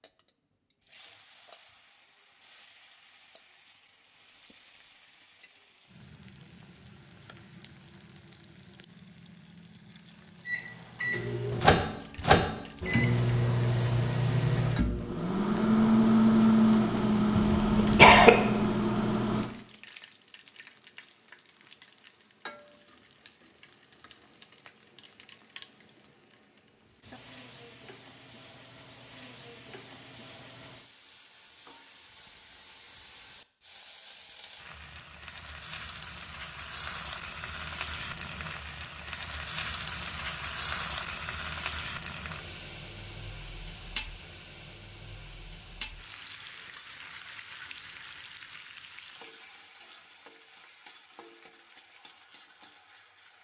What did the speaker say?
(no speech)